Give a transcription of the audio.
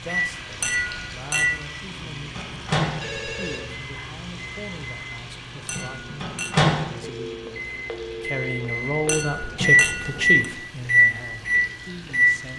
Jasper, rather occasionally appeared behind the corner of the house with writing, carrying a rolled up check kerchief in her hand.